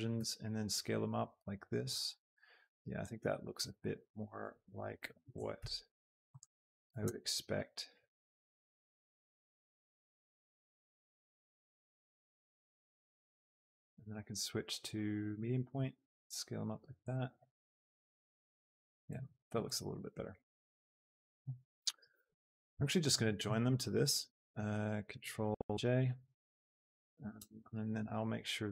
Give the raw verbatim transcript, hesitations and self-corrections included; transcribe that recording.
and then scale them up like this. Yeah, I think that looks a bit more like what I would expect. And then I can switch to medium point, scale them up like that. Yeah, that looks a little bit better. I'm actually just going to join them to this, uh, Control J, um, and then I'll make sure